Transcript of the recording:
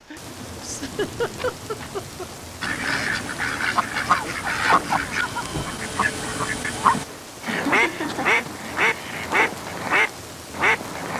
(no speech)